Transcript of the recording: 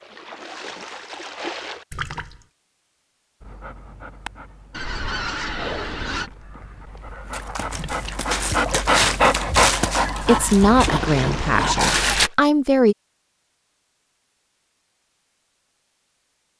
It's not a grand passion. I'm very